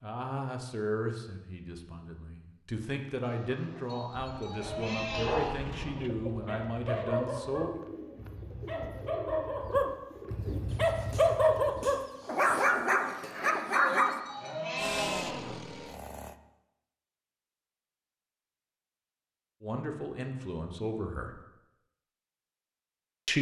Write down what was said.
"Ah, sir," said he despondently, "to think that I didn't draw out of this woman everything she knew when I might have done so." Wonderful influence over her.